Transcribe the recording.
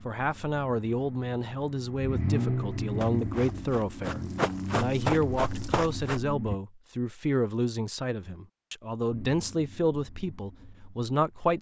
For half an hour the old man held his way with difficulty along the great thoroughfare, and I here walked close at his elbow through fear of losing sight of him, which, although densely filled with people, was not quite